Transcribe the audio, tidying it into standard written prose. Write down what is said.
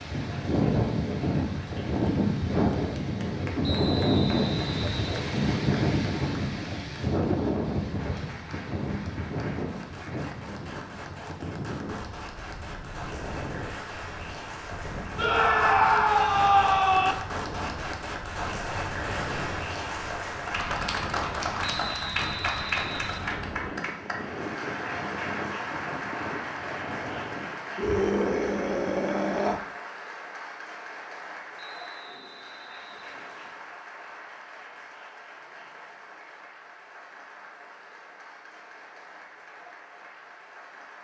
(no speech)